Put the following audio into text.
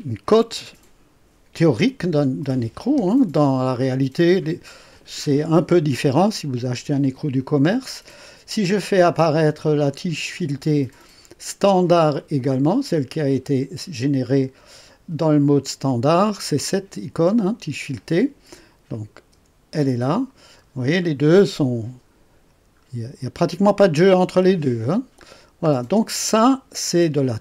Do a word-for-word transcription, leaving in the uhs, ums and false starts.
une cote théorique d'un écrou. Hein. Dans la réalité, c'est un peu différent si vous achetez un écrou du commerce. Si je fais apparaître la tige filetée standard également, celle qui a été générée dans le mode standard, c'est cette icône, hein, tige filetée. Donc, elle est là. Vous voyez, les deux sont... Il n'y a, a pratiquement pas de jeu entre les deux. Hein. Voilà, donc ça, c'est de la